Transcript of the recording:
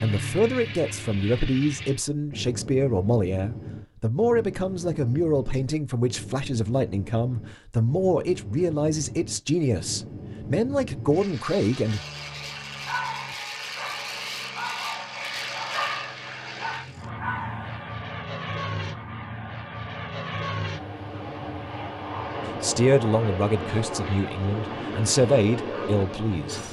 and the further it gets from Euripides, Ibsen, Shakespeare or Molière, the more it becomes like a mural painting from which flashes of lightning come, the more it realizes its genius. Men like Gordon Craig and steered along the rugged coasts of New England and surveyed, ill-pleased,